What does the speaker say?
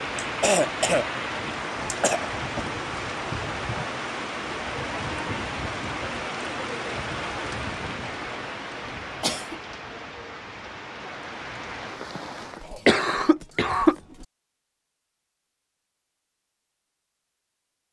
(no speech)